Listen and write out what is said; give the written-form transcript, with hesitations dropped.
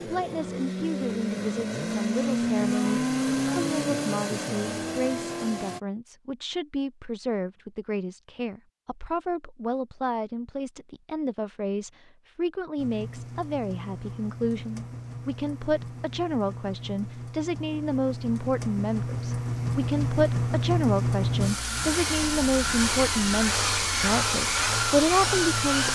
Lightness infused into visits from little ceremonies, comely with modesty, grace, and deference, which should be preserved with the greatest care. A proverb well applied and placed at the end of a phrase frequently makes a very happy conclusion. We can put a general question designating the most important members. We can put a general question designating the most important members. But it often becomes